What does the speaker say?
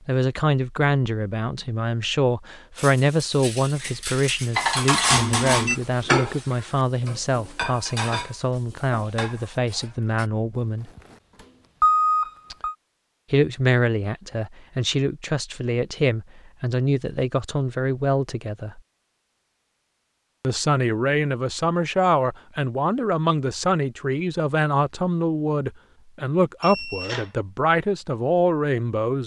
There was a kind of grandeur about him, I am sure, for I never saw one of his parishioners salute him in the road without a look of my father himself passing like a solemn cloud over the face of the man or woman. He looked merrily at her, and she looked trustfully at him, and I knew that they got on very well together. The sunny rain of a summer shower, and wander among the sunny trees of an autumnal wood, and look upward at the brightest of all rainbows,